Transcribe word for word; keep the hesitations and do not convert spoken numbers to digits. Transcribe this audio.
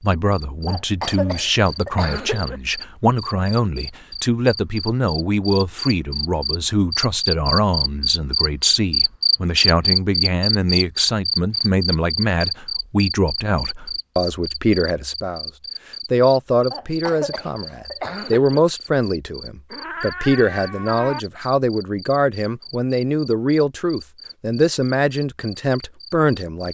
My brother wanted to shout the cry of challenge, one cry only, to let the people know we were freedom robbers who trusted our arms and the great sea. When the shouting began and the excitement made them like mad, we dropped out. Which Peter had espoused. They all thought of Peter as a comrade. They were most friendly to him. But Peter had the knowledge of how they would regard him when they knew the real truth, and this imagined contempt burned him like